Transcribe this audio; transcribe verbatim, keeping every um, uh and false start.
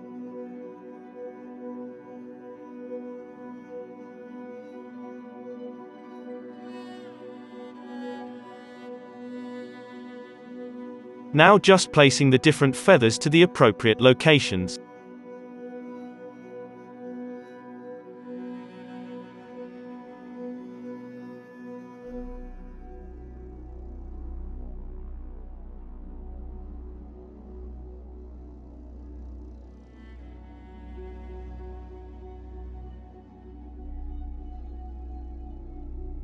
Now just placing the different feathers to the appropriate locations.